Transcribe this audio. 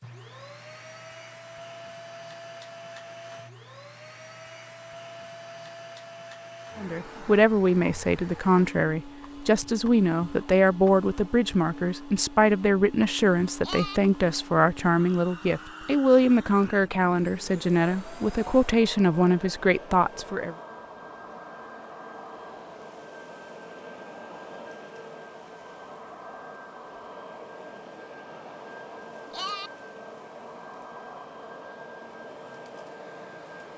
Whatever we may say to the contrary, just as we know that they are bored with the bridge markers, in spite of their written assurance that they thanked us for our charming little gift. "A William the Conqueror calendar," said Janetta, with a quotation of one of his great thoughts for every.